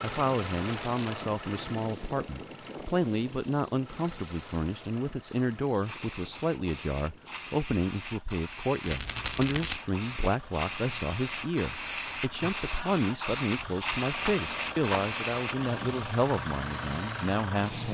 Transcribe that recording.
I followed him and found myself in a small apartment, plainly but not uncomfortably furnished, and with its inner door, which was slightly ajar, opening into a paved courtyard. Under his stringy black locks I saw his ear. It jumped upon me suddenly close to my face. I realized that I was in that little hell of mine again, now half